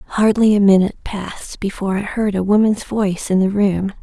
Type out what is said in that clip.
Hardly a minute passed before I heard a woman's voice in the room.